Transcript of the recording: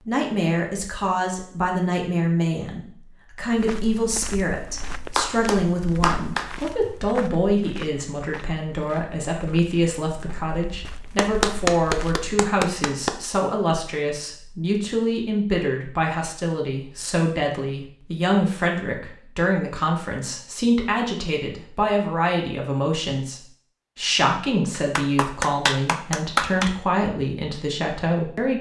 Nightmare is caused by the nightmare man, a kind of evil spirit, struggling with one. What a dull boy he is, muttered Pandora as Epimetheus left the cottage. Never before were two houses so illustrious, mutually embittered by hostility so deadly. The young Frederick, during the conference, seemed agitated by a variety of emotions. "Shocking," said the youth calmly, and turned quietly into the chateau. Very